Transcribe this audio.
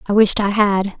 I wished I had.